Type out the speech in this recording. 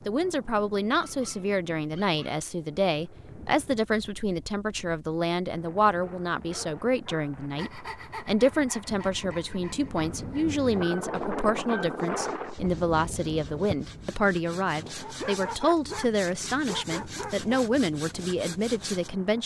The winds are probably not so severe during the night as through the day, as the difference between the temperature of the land and the water will not be so great during the night, and difference of temperature between 2 points usually means a proportional difference in the velocity of the wind. The party arrived. They were told to their astonishment that no women were to be admitted to the convention.